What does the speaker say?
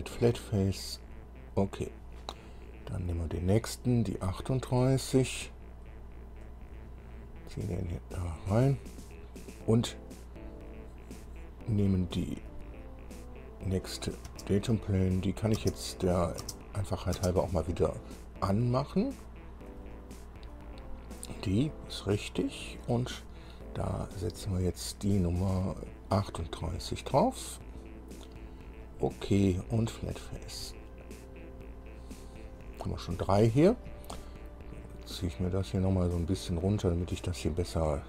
Flatface. Okay. Dann nehmen wir den nächsten, die 38. Ziehen den hier da rein. Und nehmen die nächste Datum Plane. Die kann ich jetzt der Einfachheit halber auch mal wieder anmachen. Die ist richtig. Und da setzen wir jetzt die Nummer 38 drauf. Okay, und Flatface. Haben wir schon 3 hier. Jetzt ziehe ich mir das hier nochmal so ein bisschen runter, damit ich das hier besser